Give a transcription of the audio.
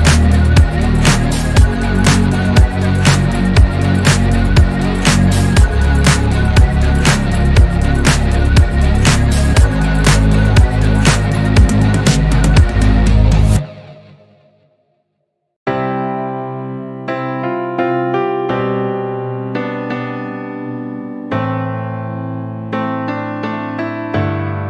(no speech)